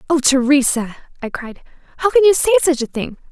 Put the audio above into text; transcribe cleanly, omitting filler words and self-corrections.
"Oh, Teresa," I cried. "How can you say such a thing?